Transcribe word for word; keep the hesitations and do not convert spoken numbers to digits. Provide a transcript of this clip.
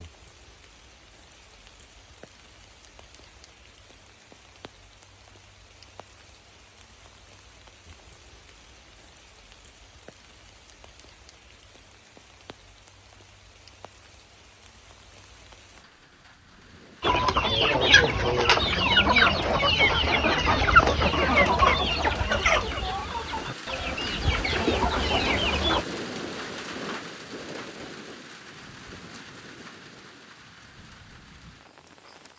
(no speech)